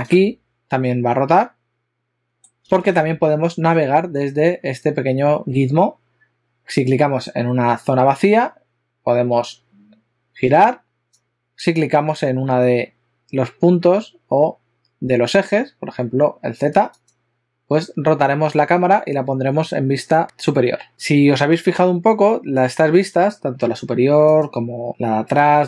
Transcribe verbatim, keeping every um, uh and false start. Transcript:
Aquí también va a rotar, porque también podemos navegar desde este pequeño gizmo. Si clicamos en una zona vacía, podemos girar. Si clicamos en una de los puntos o de los ejes, por ejemplo el Z, pues rotaremos la cámara y la pondremos en vista superior. Si os habéis fijado un poco, estas vistas, tanto la superior como la de atrás,